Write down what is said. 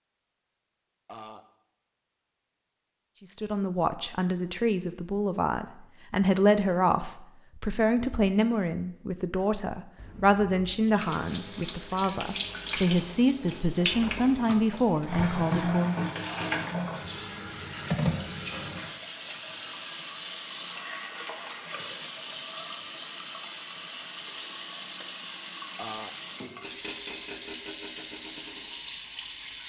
She stood on the watch under the trees of the boulevard and had led her off, preferring to play Nemorin with the daughter rather than Schinderhannes with the father. They had seized this position some time before and called it golden.